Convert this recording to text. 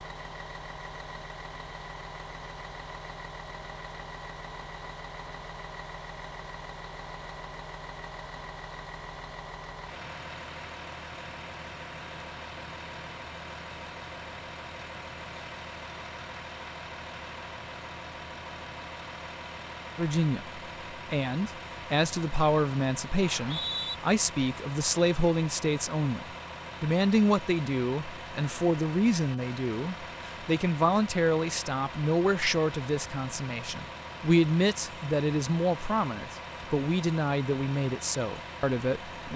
Virginia. And, as to the power of emancipation, I speak of the slaveholding states only. Demanding what they do, and for the reason they do, they can voluntarily stop nowhere short of this consummation. We admit that it is more prominent, but we deny that we made it so. Part of it